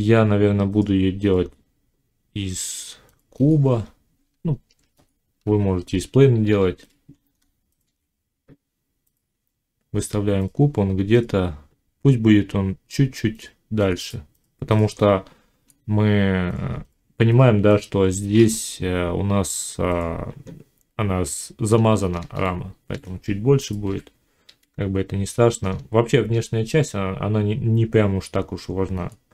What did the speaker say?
Я, наверное, буду ее делать из куба. Ну, вы можете из плейна делать. Выставляем куб, он где-то, пусть будет он чуть-чуть дальше. Потому что мы понимаем, да, что здесь у нас она замазана рама. Поэтому чуть больше будет. Как бы это не страшно. Вообще внешняя часть, она не прям уж так уж важна.